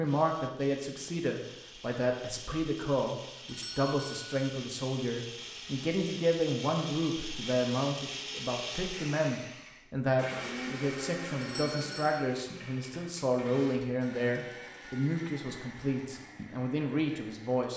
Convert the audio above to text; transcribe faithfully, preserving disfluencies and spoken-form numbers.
remarked that they had succeeded by that esprit de corps which doubles the strength of the soldier, in getting together in one group that amounted about fifty men, and that, with the exception of a dozen stragglers whom he still saw rolling here and there, the nucleus was complete, and within reach of his voice.